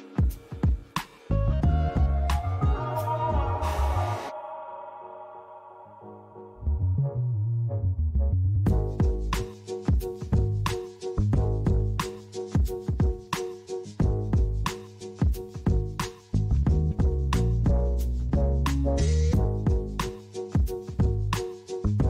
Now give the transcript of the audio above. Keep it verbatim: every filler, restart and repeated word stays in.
(no speech)